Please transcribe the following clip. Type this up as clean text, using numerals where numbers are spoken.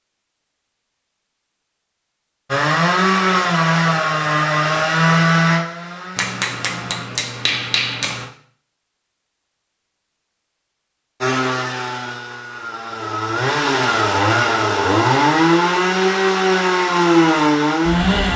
(no speech)